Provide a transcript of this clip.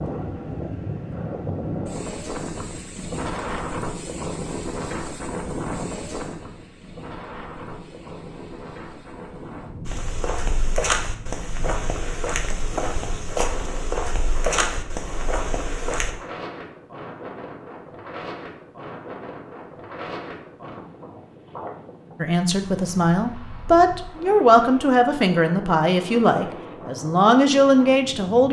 Answered with a smile, but you're welcome to have a finger in the pie if you like, as long as you'll engage to hold